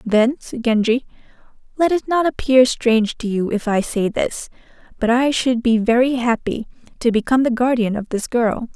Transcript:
Then, Genji, let it not appear strange to you if I say this, but I should be very happy to become the guardian of this girl,